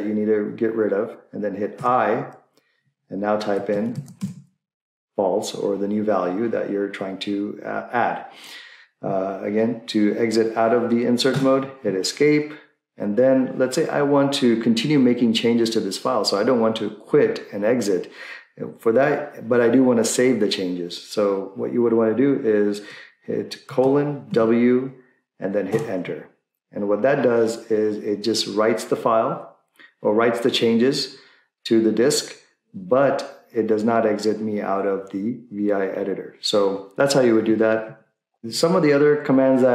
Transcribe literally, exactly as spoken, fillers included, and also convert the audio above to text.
you need to get rid of, and then hit I, and now type in false, or the new value that you're trying to uh, add. Uh, again, to exit out of the insert mode, hit escape, and then let's say I want to continue making changes to this file, so I don't want to quit and exit for that, but I do want to save the changes. So what you would want to do is hit colon W and then hit enter. And what that does is it just writes the file or writes the changes to the disk, but it does not exit me out of the V I editor. So that's how you would do that. Some of the other commands that